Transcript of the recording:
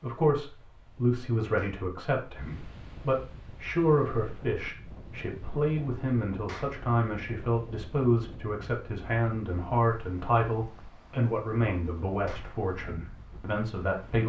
Of course Lucy was ready to accept him, but, sure of her fish, she played with him until such time as she felt disposed to accept his hand and heart and title, and what remained of the West fortune. Events of that fatal